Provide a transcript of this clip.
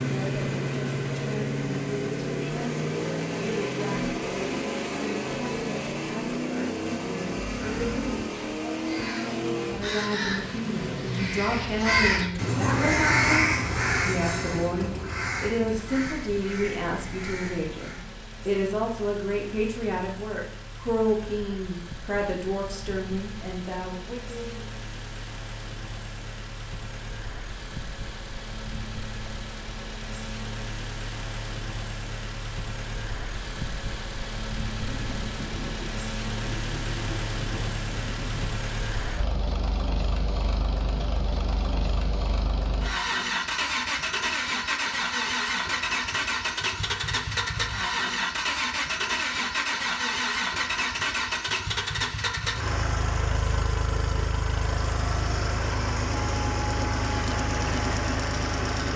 Drop in. Is that right, Oscar? Yes, the boy. It is a simple duty we ask you to evade. It is also a great patriotic work. Cruel king, cried the dwarf sternly, and thou wicked.